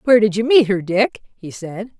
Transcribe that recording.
"Where did you meet her, Dick?" he said.